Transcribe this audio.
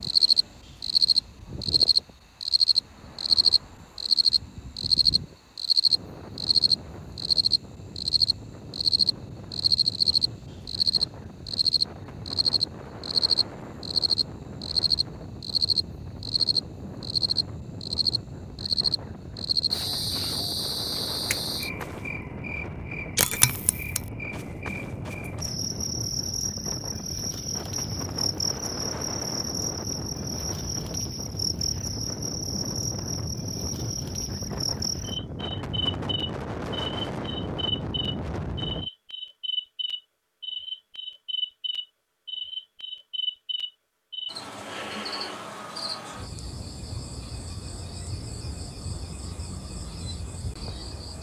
(no speech)